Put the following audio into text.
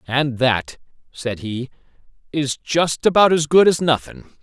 "And that," said he, "is just about as good as nothing.